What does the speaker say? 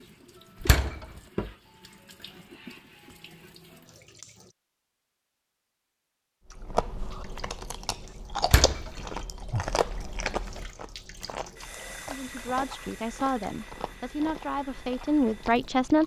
Broad Street, I saw them. Does he not drive a phaeton with bright chestnuts?